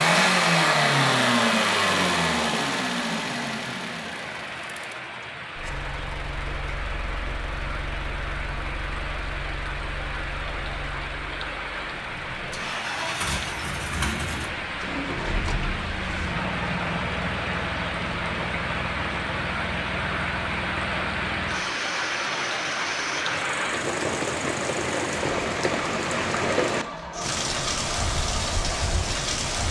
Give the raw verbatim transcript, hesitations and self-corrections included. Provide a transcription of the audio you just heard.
(no speech)